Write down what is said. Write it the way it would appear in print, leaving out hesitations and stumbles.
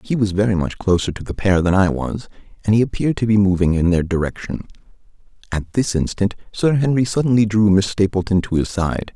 He was very much closer to the pair than I was, and he appeared to be moving in their direction. At this instant, Sir Henry suddenly drew Miss Stapleton to his side.